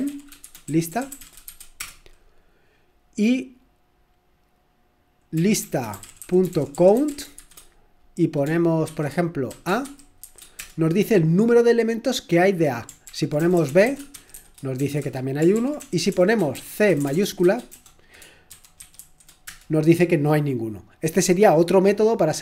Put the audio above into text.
lista, y lista.count, y ponemos, por ejemplo, A, nos dice el número de elementos que hay de A. Si ponemos B, nos dice que también hay 1, y si ponemos C mayúscula, nos dice que no hay ninguno. Este sería otro método para